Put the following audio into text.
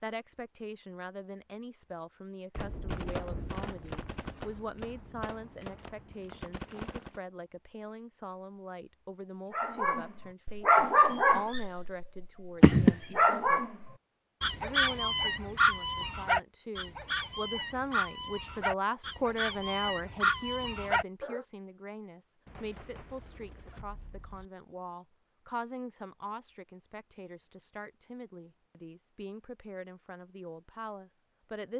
That expectation rather than any spell from the accustomed wail of psalmody was what made silence and expectation seem to spread like a paling solemn light over the multitude of upturned faces, all now directed towards the empty pulpit. Everyone else was motionless and silent too, while the sunlight, which for the last quarter of an hour had here and there been piercing the greyness, made fitful streaks across the convent wall, causing some awe-stricken spectators to start timidly, being prepared in front of the old palace. But at this